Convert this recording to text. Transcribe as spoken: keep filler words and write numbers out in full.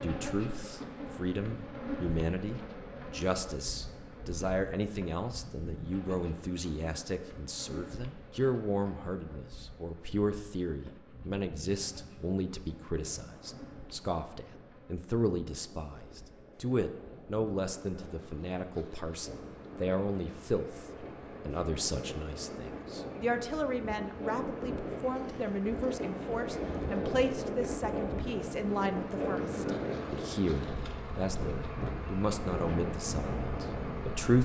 do truth, freedom, humanity, justice, desire anything else than that you grow enthusiastic and serve them? Pure warm-heartedness or pure theory, men exist only to be criticized, scoffed at, and thoroughly despised. To it, no less than to the fanatical parson, they are only filth and other such nice things. The artillerymen rapidly performed their maneuvers in force and placed this second piece in line with the first. But here, as there, we must not omit the supplement. But truth